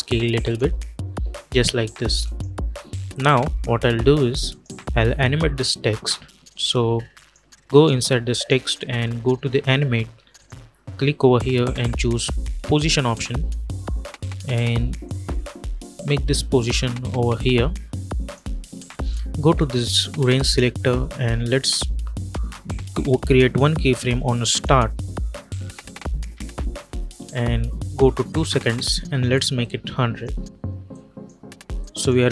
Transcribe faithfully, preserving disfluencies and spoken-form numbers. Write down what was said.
scale a little bit, just like this. Now what I'll do is I'll animate this text. So go inside this text and go to the animate, click over here and choose position option and make this position over here. Go to this range selector and let's create one keyframe on start and go to two seconds and let's make it one hundred. So we are